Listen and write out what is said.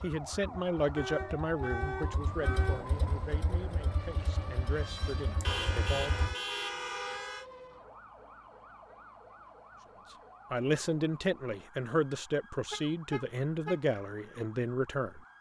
He had sent my luggage up to my room, which was ready for me, and bade me make haste and dress for dinner. I listened intently and heard the step proceed to the end of the gallery and then return.